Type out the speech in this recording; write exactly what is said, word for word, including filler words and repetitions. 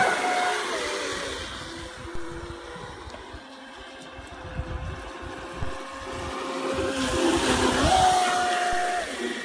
(no speech)